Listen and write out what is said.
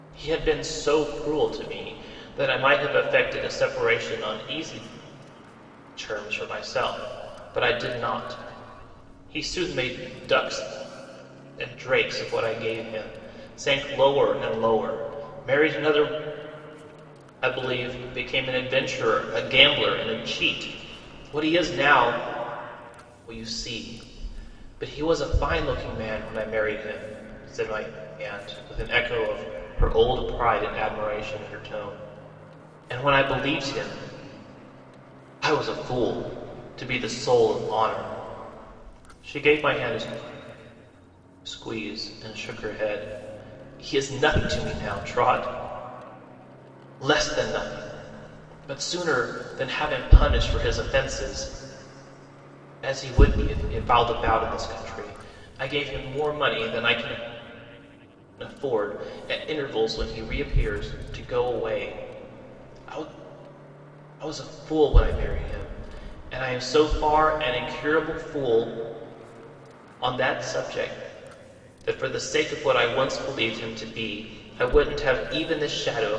He had been so cruel to me that I might have effected a separation on easy terms for myself, but I did not. He soon made ducks and drakes of what I gave him, sank lower and lower, married another, I believe, became an adventurer, a gambler, and a cheat. What he is now, well, you see. But he was a fine-looking man when I married him, said my aunt, with an echo of her old pride and admiration in her tone. And when I believed him, I was a fool to be the soul of honor. She gave my hand a squeeze and shook her head. He is nothing to me now, Trot. Less than nothing. But sooner than have him punished for his offenses, as he would be if filed about in this country, I gave him more money than I can afford at intervals when he reappears to go away. I was a fool when I married him, and I am so far an incurable fool on that subject that for the sake of what I once believed him to be, I wouldn't have even the shadow